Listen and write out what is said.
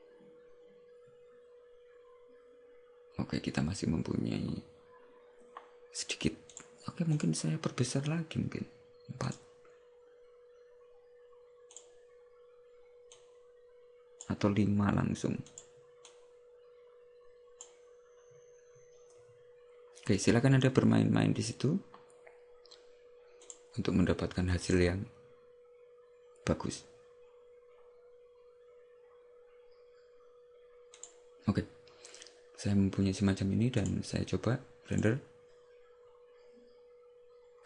Oke, kita masih mempunyai sedikit. Oke, mungkin saya perbesar lagi, mungkin 4 atau 5 langsung. Oke, silakan Anda bermain-main di situ untuk mendapatkan hasil yang bagus. Oke, saya mempunyai semacam ini dan saya coba render.